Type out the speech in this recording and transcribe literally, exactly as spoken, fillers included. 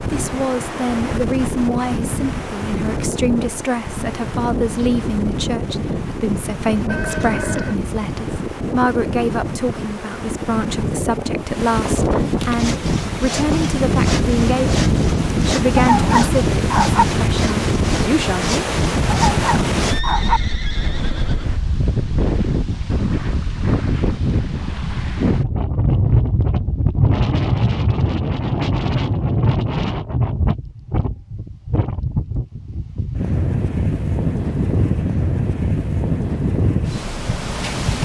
This was, then, the reason why his sympathy in her extreme distress at her father's leaving the church had been so faintly expressed in his letters. Margaret gave up talking about this branch of the subject at last, and, returning to the fact of the engagement, she began to consider it as an impression. You shall be.